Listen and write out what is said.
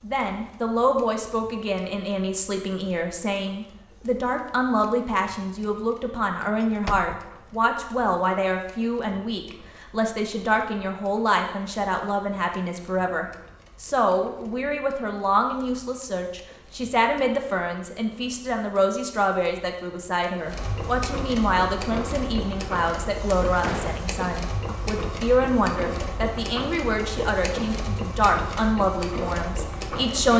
Then the low voice spoke again in Annie's sleeping ear, saying, "The dark, unlovely passions you have looked upon are in your heart. Watch well while they are few and weak, lest they should darken your whole life and shut out love and happiness forever." So, weary with her long and useless search, she sat amid the ferns, and feasted on the rosy strawberries that grew beside her, watching meanwhile the crimson evening clouds that glowed around the setting sun, with fear and wonder that the angry words she uttered changed into dark, unlovely forms, each showing